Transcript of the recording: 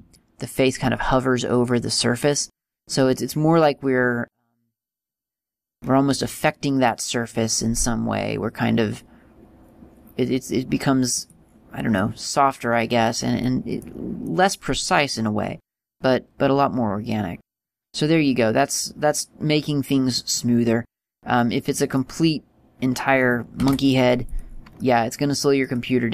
the face kind of hovers over the surface. So it's more like we're almost affecting that surface in some way. We're kind of, it becomes, I don't know, softer, I guess, and less precise in a way, but a lot more organic. So there you go. That's making things smoother. If it's a complete entire monkey head, yeah, it's going to slow your computer